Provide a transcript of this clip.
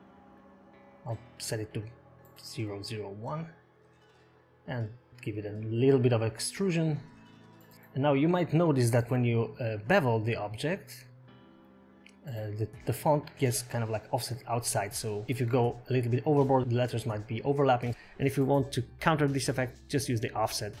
I'll set it to 001 and give it a little bit of extrusion. And now you might notice that when you bevel the object, the font gets kind of like offset outside, so if you go a little bit overboard, the letters might be overlapping, and if you want to counter this effect, just use the offset